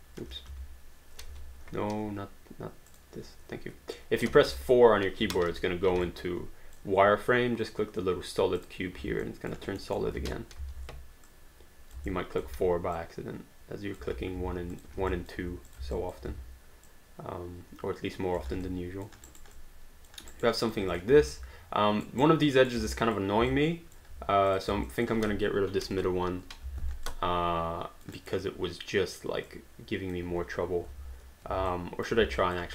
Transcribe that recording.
oops, no, not this, thank you. If you press 4 on your keyboard, it's going to go into wireframe. Just click the little solid cube here and it's going to turn solid again. You might click 4 by accident as you're clicking 1 and 2 so often, or at least more often than usual. You have something like this. One of these edges is kind of annoying me, so I think I'm going to get rid of this middle one because it was just like giving me more trouble. Or should I try and actually